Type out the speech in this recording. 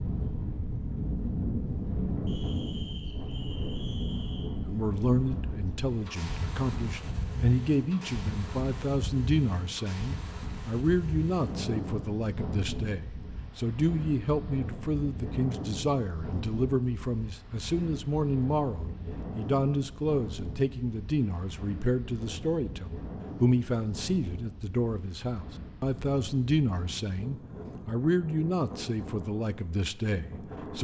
and were learned, intelligent, accomplished, and he gave each of them 5,000 dinars, saying, I reared you not save for the like of this day. So do ye help me to further the king's desire, and deliver me from his. As soon as morning morrowed, he donned his clothes, and taking the dinars, repaired to the storyteller, whom he found seated at the door of his house. 5,000 dinars, saying, I reared you not save for the like of this day.